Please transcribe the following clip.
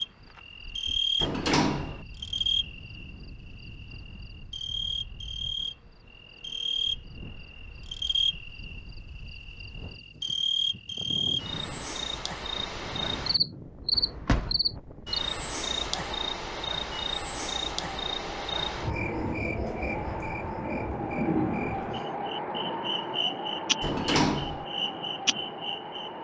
(no speech)